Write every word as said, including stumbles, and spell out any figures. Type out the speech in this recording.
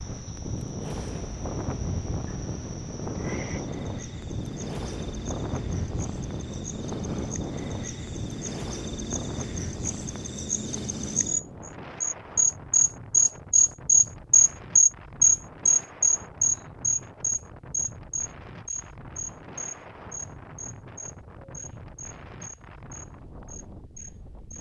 (no speech)